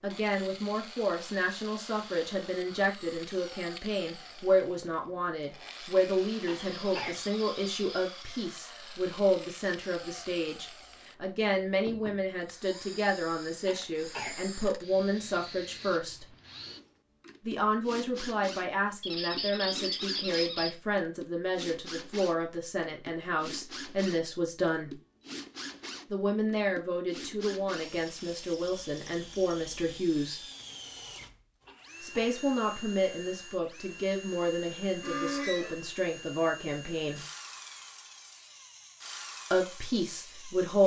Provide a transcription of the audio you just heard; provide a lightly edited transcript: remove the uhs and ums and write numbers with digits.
Again, with more force, national suffrage had been injected into a campaign where it was not wanted, where the leaders had hoped the single issue of peace would hold the center of the stage. Again, many women had stood together on this issue and put woman suffrage first. The envoys replied by asking that their message be carried by friends of the measure to the floor of the Senate and House, and this was done. The women there voted 2-1 against Mr. Wilson and for Mr. Hughes. Space will not permit in this book to give more than a hint of the scope and strength of our campaign. Of peace would hold